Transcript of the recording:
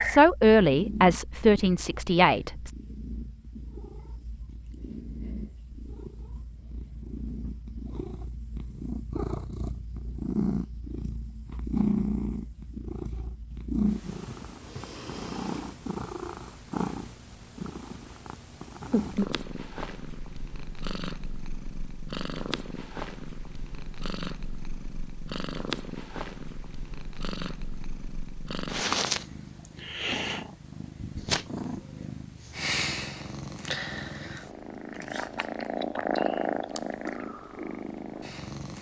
so early as 1368.